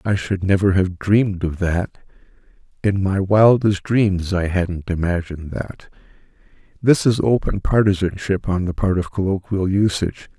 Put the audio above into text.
I should never have dreamed of that. In my wildest dreams, I hadn't imagined that. This is open partisanship on the part of colloquial usage.